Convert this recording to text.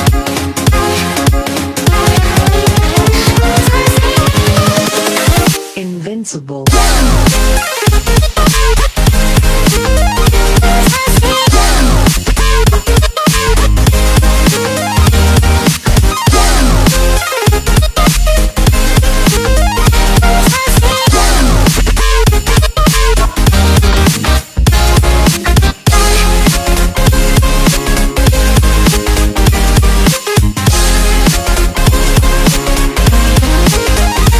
Invincible.